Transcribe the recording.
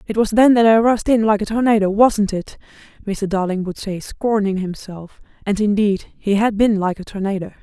"It was then that I rushed in like a tornado, wasn't it?" Mr. Darling would say, scorning himself. And indeed, he had been like a tornado.